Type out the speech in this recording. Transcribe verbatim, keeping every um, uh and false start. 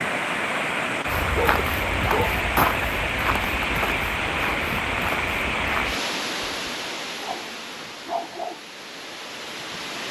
(no speech)